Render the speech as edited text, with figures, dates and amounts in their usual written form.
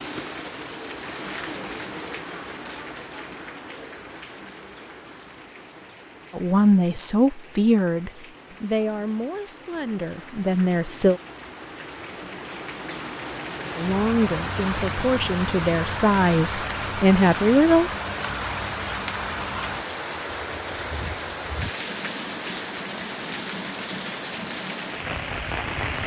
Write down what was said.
One they so feared. They are more slender than their silk, longer in proportion to their size, and have little